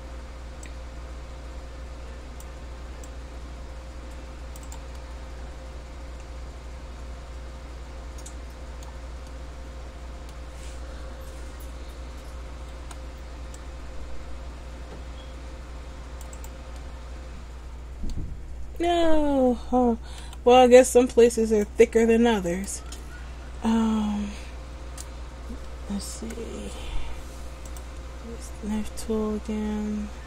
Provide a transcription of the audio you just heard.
No. Oh. Well, I guess some places are thicker than others. Let's see. Knife tool again.